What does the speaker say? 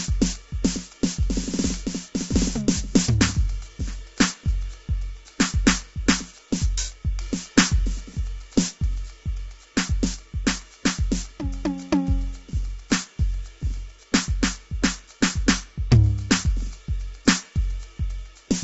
(no speech)